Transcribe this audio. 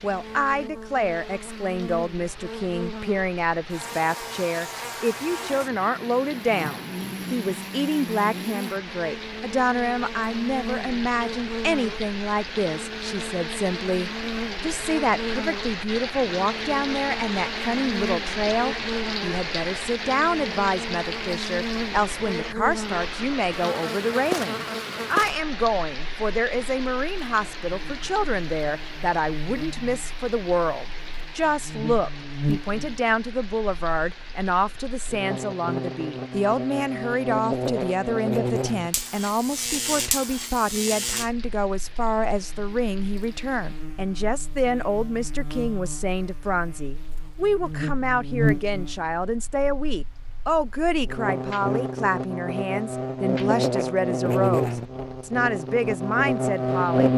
"Well, I declare," exclaimed old Mr. King, peering out of his bath chair, "if you children aren't loaded down." He was eating black Hamburg grape. "Adoniram, I never imagined anything like this," she said simply. "Just see that perfectly beautiful walk down there and that cunning little trail." "You had better sit down," advised Mother Fisher, "else when the car starts you may go over the railing." "I am going, for there is a marine hospital for children there that I wouldn't miss for the world. Just look." He pointed down to the boulevard and off to the sands along the beach. The old man hurried off to the other end of the tent, and almost before Toby thought he had time to go as far as the ring, he returned. And just then old Mr. King was saying to Phronsie, "We will come out here again, child, and stay a week." "Oh, goody," cried Polly, clapping her hands, then blushed as red as a rose. "It's not as big as mine," said Polly,